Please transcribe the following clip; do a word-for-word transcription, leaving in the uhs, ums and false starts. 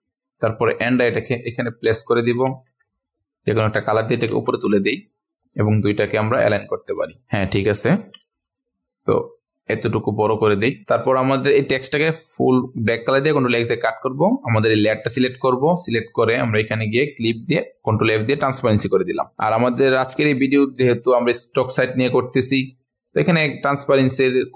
তারপরে এন্ড এটাকে এখানে প্লেস করে দিব, যে কোনো একটা কালার দিয়ে এটাকে উপরে তুলে দিই এবং দুইটাকে আমরা অ্যালাইন করতে পারি। হ্যাঁ ঠিক আছে, তো এতটুকু বড় করে দিই। তারপর আমাদের এই টেক্সটটাকে ফুল ব্ল্যাক কালার দিয়ে কন্ট্রোল এক্স দিয়ে কাট করব। আমাদের এই লেয়ারটা সিলেক্ট করব, সিলেক্ট করে আমরা এখানে গিয়ে ক্লিপ দিয়ে কন্ট্রোল এফ দিয়ে ট্রান্সপারেন্সি করে দিলাম। আর আমাদের আজকের এই ভিডিও যেহেতু আমরা স্টক সাইট নিয়ে করতেছি, তো এখানে ট্রান্সপারেন্সির